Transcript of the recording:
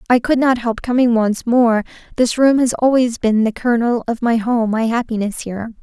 I could not help coming once more. This room has always been the kernel of my home, my happiness here.